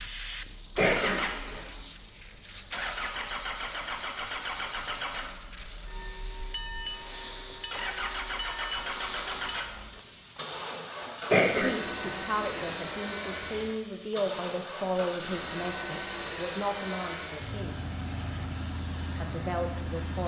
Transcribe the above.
His character had been so plainly revealed by this quarrel with his domestics was not a man for the king, had developed this horror.